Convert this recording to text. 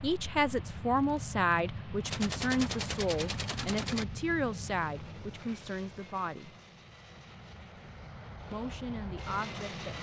Each has its formal side, which concerns the soul, and its material side, which concerns the body. Motion and the object that